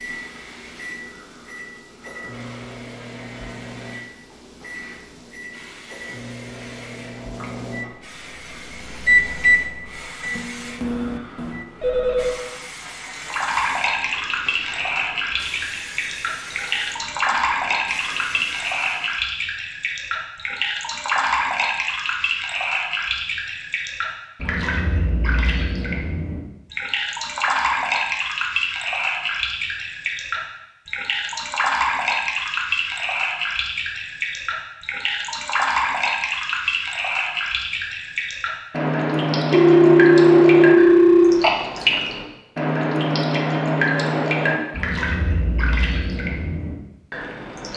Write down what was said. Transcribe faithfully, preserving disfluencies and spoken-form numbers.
(no speech)